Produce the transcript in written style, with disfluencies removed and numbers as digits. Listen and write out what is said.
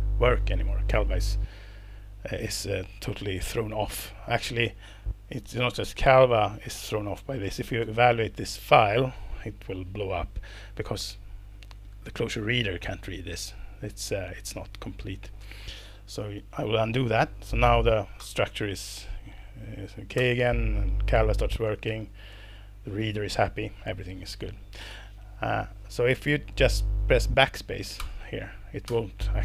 work anymore. Calva is totally thrown off. Actually, it's not just Calva is thrown off by this. If you evaluate this file, it will blow up because the Clojure reader can't read this. It's not complete. So I will undo that. So now the structure is okay again, and Calva starts working. The reader is happy. Everything is good. So if you just press backspace here, it won't